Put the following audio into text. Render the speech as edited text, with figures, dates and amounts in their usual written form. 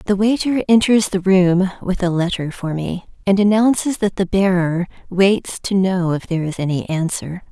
The waiter enters the room with a letter for me and announces that the bearer waits to know if there is any answer.